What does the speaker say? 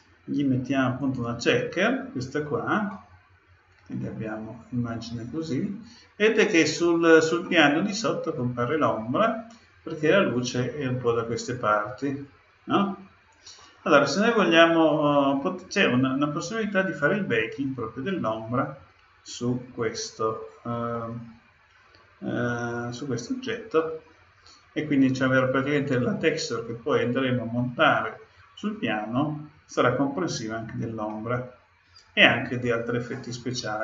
gli mettiamo appunto una checker, questa qua, quindi abbiamo immagine così, vedete che sul piano di sotto compare l'ombra perché la luce è un po' da queste parti, no? Allora, se noi vogliamo, c'è una possibilità di fare il baking proprio dell'ombra su questo oggetto, e quindi cioè avere praticamente la texture che poi andremo a montare sul piano sarà comprensiva anche dell'ombra e anche di altri effetti speciali.